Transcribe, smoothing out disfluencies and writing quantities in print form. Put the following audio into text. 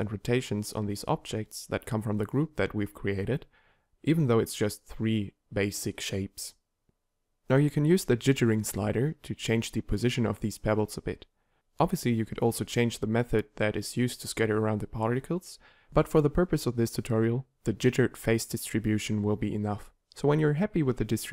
and rotations on these objects that come from the group that we've created, even though it's just 3 basic shapes. Now you can use the jittering slider to change the position of these pebbles a bit. Obviously you could also change the method that is used to scatter around the particles, but for the purpose of this tutorial, the jittered phase distribution will be enough. So when you're happy with the distribution,